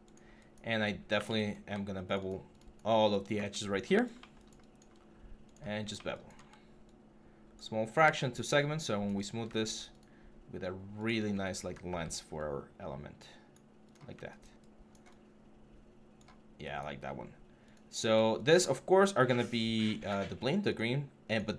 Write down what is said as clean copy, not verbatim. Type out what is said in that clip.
And I definitely am gonna bevel all of the edges right here. And just bevel. Small fraction to segment, so when we smooth this, with a really nice like lens for our element, like that. Yeah, I like that one. So this, of course, are gonna be the blend, the green, but